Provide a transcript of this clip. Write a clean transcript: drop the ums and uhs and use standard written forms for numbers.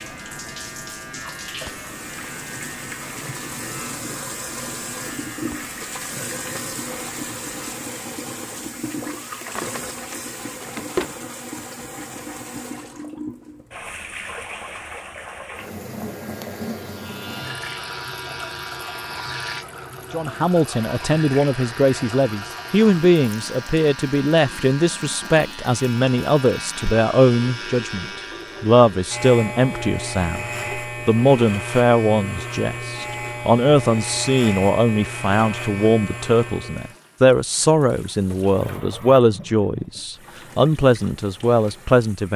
John Hamilton attended one of His Grace's levees. Human beings appear to be left in this respect, as in many others, to their own judgment. Love is still an emptier sound, the modern fair one's jest, on earth unseen or only found to warm the turtle's nest. There are sorrows in the world as well as joys, unpleasant as well as pleasant events.